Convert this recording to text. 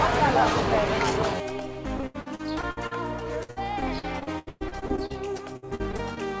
(no speech)